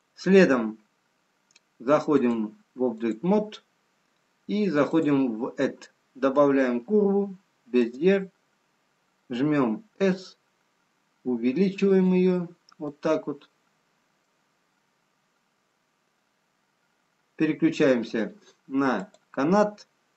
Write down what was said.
Следом заходим в Object Mode и заходим в Add. Добавляем курву, Bezier, жмем S, увеличиваем ее вот так вот. Переключаемся на канат